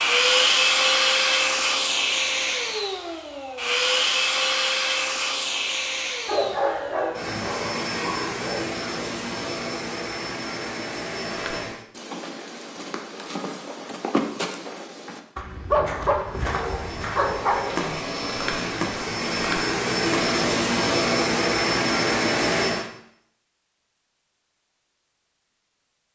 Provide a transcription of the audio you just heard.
(no speech)